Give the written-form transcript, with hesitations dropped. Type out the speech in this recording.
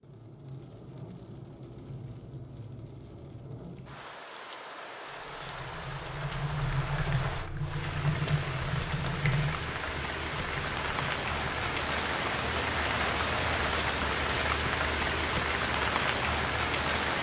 (no speech)